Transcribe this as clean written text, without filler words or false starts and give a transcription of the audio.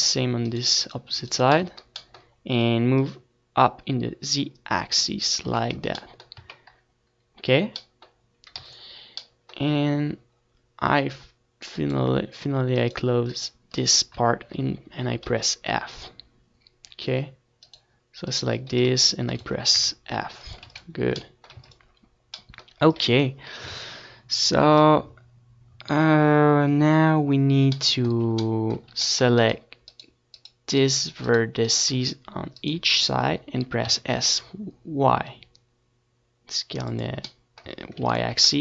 Same on this opposite side, and move up in the z-axis like that. Okay, and I finally close this part in, and I press F. Okay, so I select this and I press F. Good. Okay, so now we need to select this vertices on each side and press SY. Scale on the Y-axis.